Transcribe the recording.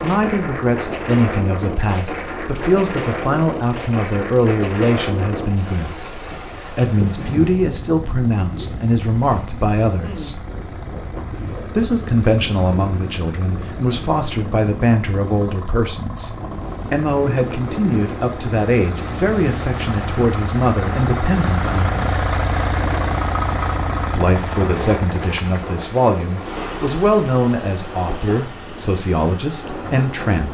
Neither regrets anything of the past, but feels that the final outcome of their earlier relation has been good. Edmund's beauty is still pronounced and is remarked by others. This was conventional among the children and was fostered by the banter of older persons. Emo had continued up to that age very affectionate toward his mother and dependent on her. Life for the second edition of this volume was well known as author, sociologist, and tramp.